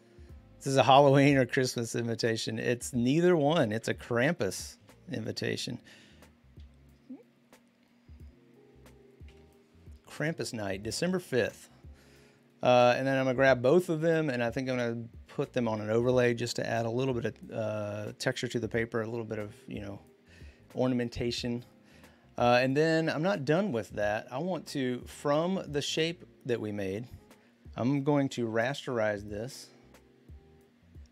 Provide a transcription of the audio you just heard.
This is a Halloween or Christmas invitation. It's neither one. It's a Krampus invitation. Krampus night, December 5th. And then I'm gonna grab both of them, and I think I'm gonna put them on an overlay just to add a little bit of texture to the paper, a little bit of, you know, ornamentation. And then I'm not done with that. I want to, from the shape that we made, I'm going to rasterize this